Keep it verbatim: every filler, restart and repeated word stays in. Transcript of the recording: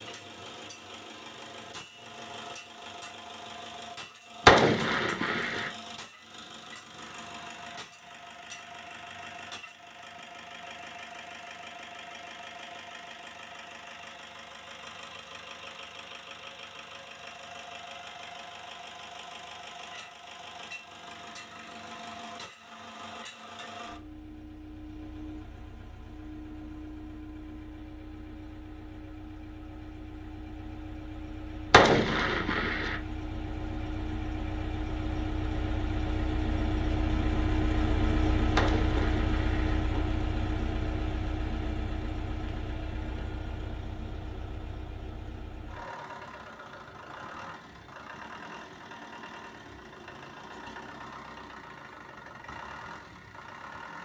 (no speech)